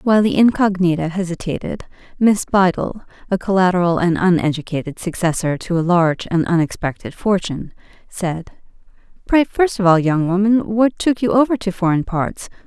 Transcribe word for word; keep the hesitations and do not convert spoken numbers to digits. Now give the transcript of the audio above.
While the incognita hesitated, Miss Bydel, a collateral and uneducated successor to a large and unexpected fortune, said, "Pray, first of all, young woman, what took you over to foreign parts?